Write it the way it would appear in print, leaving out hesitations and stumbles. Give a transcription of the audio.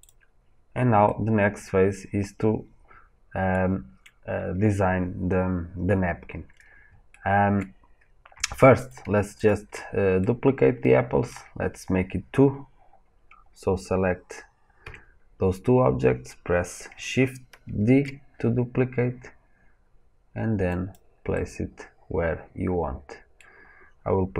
And now the next phase is to design the napkin. First, let's just duplicate the apples. Let's make it 2. So select those 2 objects, press Shift D to duplicate, and then place it where you want. I will